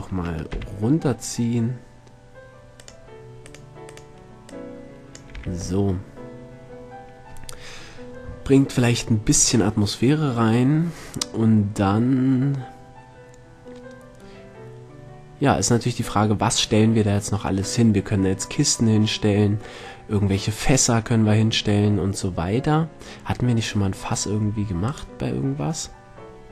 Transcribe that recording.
mal runterziehen. So. Bringt vielleicht ein bisschen Atmosphäre rein und dann ja, ist natürlich die Frage, was stellen wir da jetzt noch alles hin? Wir können jetzt Kisten hinstellen, irgendwelche Fässer können wir hinstellen und so weiter. Hatten wir nicht schon mal ein Fass irgendwie gemacht bei irgendwas?